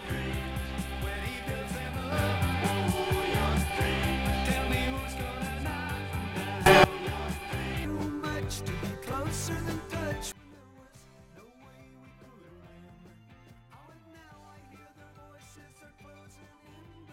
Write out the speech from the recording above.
(no speech)